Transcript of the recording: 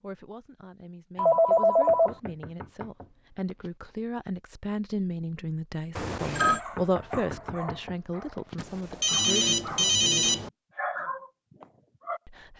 or if it wasn't Aunt Emmy's meaning, it was a very good meaning in itself, and it grew clearer and expanded in meaning during the days that followed, although at first Clorinda shrank a little from some of the conclusions to which